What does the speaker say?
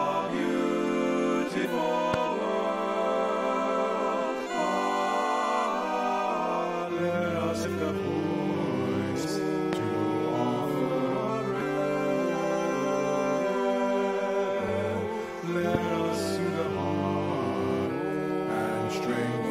(no speech)